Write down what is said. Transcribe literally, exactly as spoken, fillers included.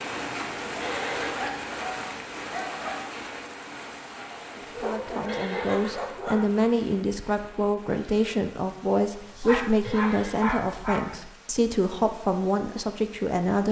Comes and goes, and the many indescribable gradations of voice which make him the center of things. See to hop from one subject to another.